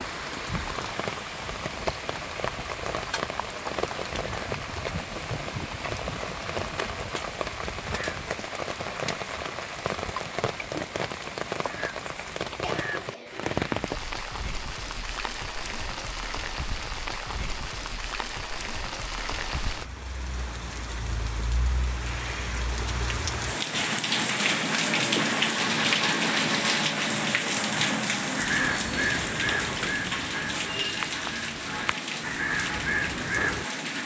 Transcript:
(no speech)